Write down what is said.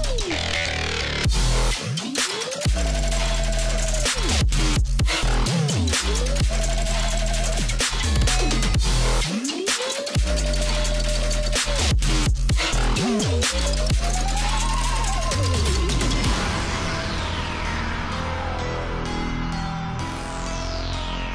(no speech)